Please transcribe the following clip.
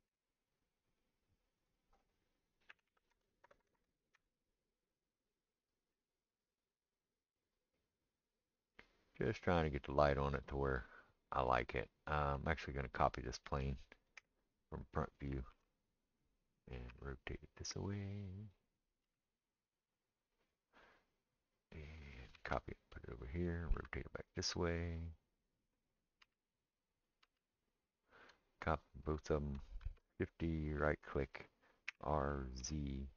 Just trying to get the light on it to where I like it. I'm actually going to copy this plane from front view and rotate this away. And copy it, put it over here, rotate it back this way. Copy both of them, 50, right click, RZ